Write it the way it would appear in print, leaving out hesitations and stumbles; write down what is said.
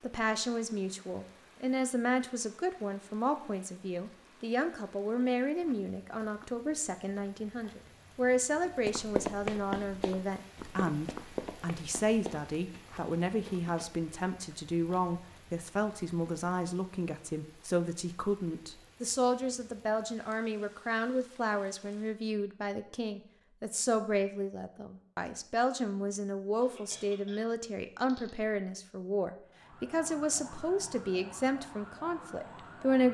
The passion was mutual, and as the match was a good one from all points of view, the young couple were married in Munich on October 2nd, 1900, where a celebration was held in honor of the event. And he says, Daddy, that whenever he has been tempted to do wrong, he has felt his mother's eyes looking at him, so that he couldn't. The soldiers of the Belgian army were crowned with flowers when reviewed by the king that so bravely led them. Belgium was in a woeful state of military unpreparedness for war, because it was supposed to be exempt from conflict through an